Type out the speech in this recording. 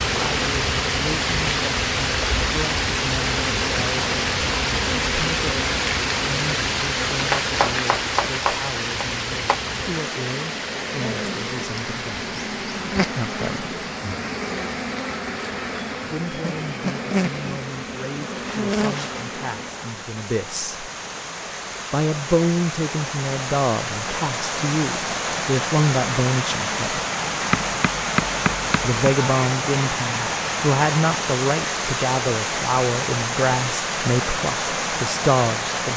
Okay. Wouldn't want to be at any moment raised to a summit and cast into an abyss. By a bone taken from their dog and cast to you, they have flung that bone at your head. The vagabond Gwynplaine, who had not the right to gather a flower in the grass, may pluck the stars from